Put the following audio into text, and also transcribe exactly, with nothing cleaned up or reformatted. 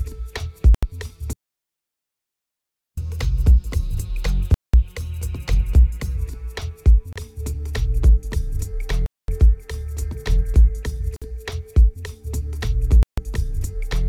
(no speech)